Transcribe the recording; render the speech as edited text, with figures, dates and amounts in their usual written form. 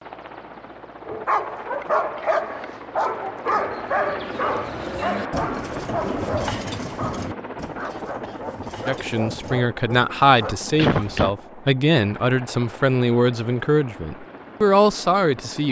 Springer could not hide to save himself, again uttered some friendly words of encouragement. "We're all sorry to see you